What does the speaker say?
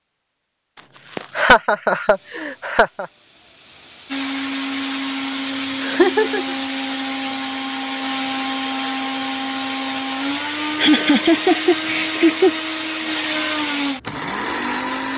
(no speech)